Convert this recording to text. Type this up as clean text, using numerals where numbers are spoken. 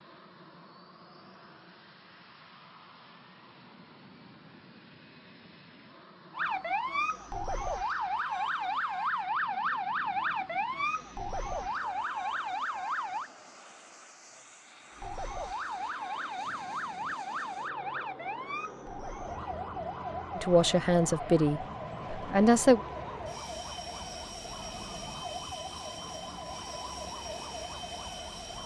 To wash her hands of Biddy, and as they